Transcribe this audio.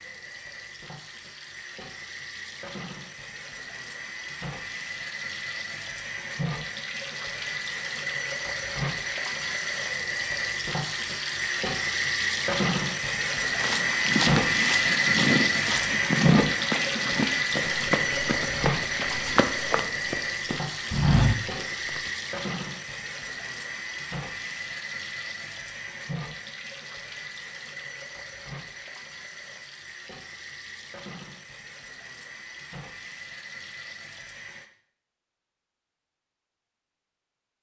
(no speech)